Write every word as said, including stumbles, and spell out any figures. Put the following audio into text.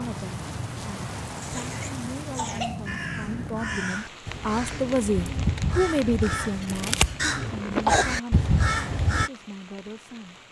Compliment, asked the Wazir, "Who may be this young man?" And the Shah answered, "This is my brother's son."